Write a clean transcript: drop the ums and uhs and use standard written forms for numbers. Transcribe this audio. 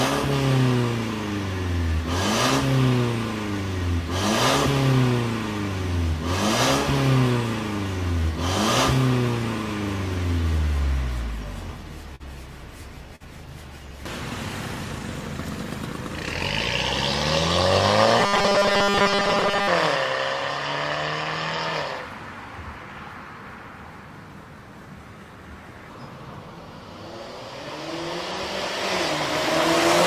(no speech)